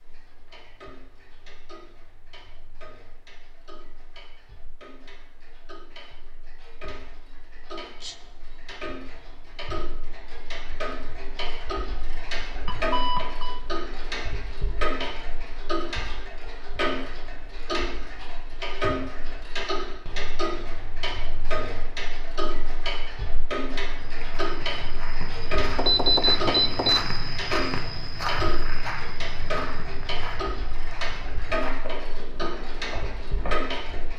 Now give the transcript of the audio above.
(no speech)